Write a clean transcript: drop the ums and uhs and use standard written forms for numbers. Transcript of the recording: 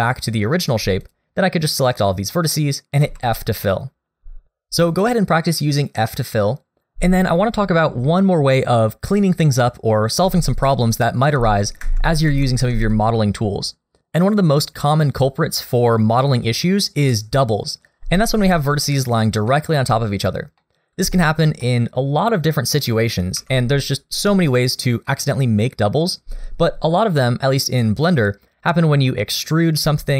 back to the original shape, then I could just select all of these vertices and hit F to fill. So go ahead and practice using F to fill. And then I want to talk about one more way of cleaning things up or solving some problems that might arise as you're using some of your modeling tools. And one of the most common culprits for modeling issues is doubles. And that's when we have vertices lying directly on top of each other. This can happen in a lot of different situations, and there's just so many ways to accidentally make doubles, but a lot of them, at least in Blender, happen when you extrude something